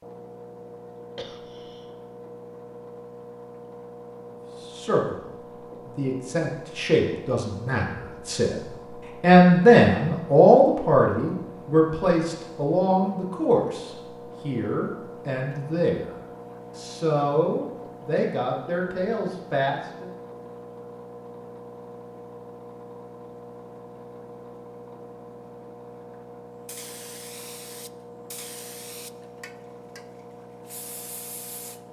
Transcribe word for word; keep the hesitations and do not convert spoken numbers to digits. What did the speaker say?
Circle. The exact shape doesn't matter, it said. And then all the party were placed along the course, here and there. So they got their tails fast.